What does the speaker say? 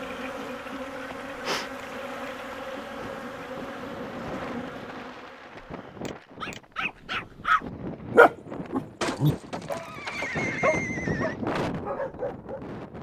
(no speech)